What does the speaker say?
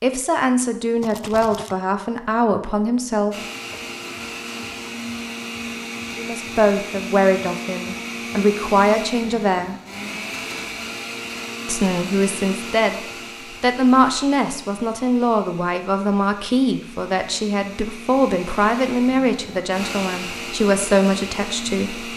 If Sir Ensor Doone had dwelled for half an hour upon himself, we must both have wearied of him, and require change of air. Who is since dead, that the Marchioness was not in law the wife of the Marquis, for that she had before been privately married to the gentleman she was so much attached to,